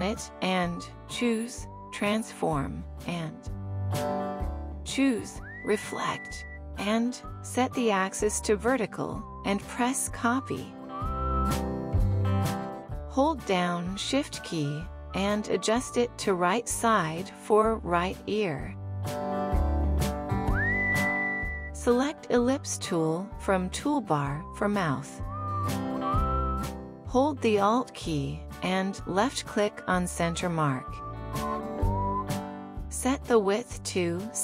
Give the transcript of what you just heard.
it and choose transform and choose reflect and set the axis to vertical and press copy. Hold down Shift key and adjust it to right side for right ear. Select Ellipse tool from toolbar for mouth. Hold the Alt key and left-click on center mark. Set the width to